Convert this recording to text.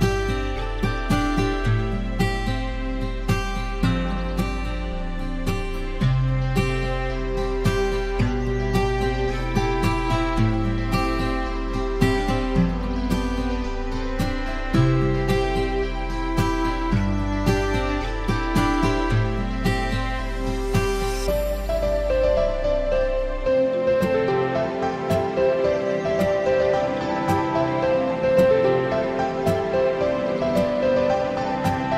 (no speech)